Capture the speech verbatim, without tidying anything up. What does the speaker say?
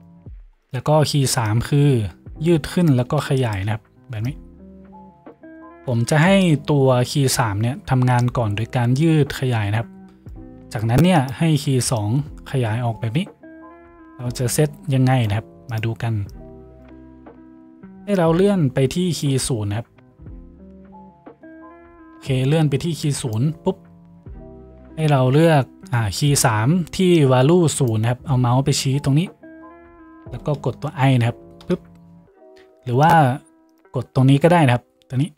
แล้วก็คีย์สามคือยืดขึ้นแล้วก็ขยายนะครับแบบนี้ผมจะให้ตัวคีย์สามเนี่ยทำงานก่อนโดยการยืดขยายนะครับจากนั้นเนี่ยให้คีย์สองขยายออกแบบนี้เราจะเซตยังไงนะครับมาดูกันให้เราเลื่อนไปที่คีย์ศูนย์นะครับโอเคเลื่อนไปที่คีย์ศูนย์ปุ๊บให้เราเลือกอ่าคีย์สามที่ value ศูนย์นะครับเอาเมาส์ไปชี้ตรงนี้แล้วก็กดตัว i นะครับปุ๊บหรือว่ากดตรงนี้ก็ได้นะครับตัวนี้